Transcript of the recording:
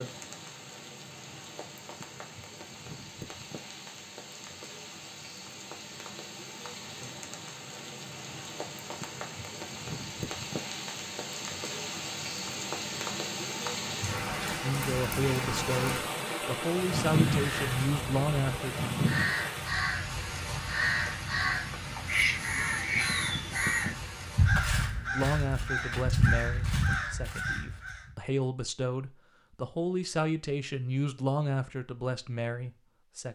Feel the stone, the holy salutation used long after time. Long after the Blessed Mary, second Eve. Hail bestowed, the holy salutation used long after the Blessed Mary,